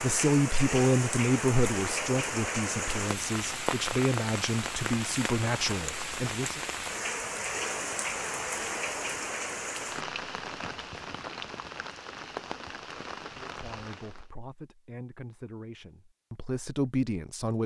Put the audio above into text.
The silly people in the neighborhood were struck with these appearances, which they imagined to be supernatural, and required both profit and consideration. Implicit obedience on which